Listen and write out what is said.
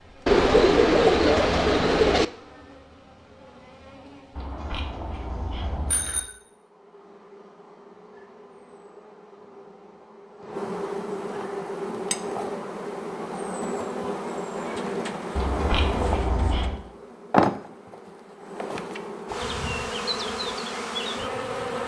(no speech)